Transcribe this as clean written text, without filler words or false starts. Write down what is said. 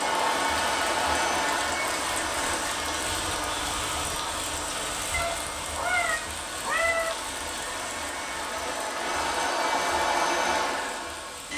(no speech)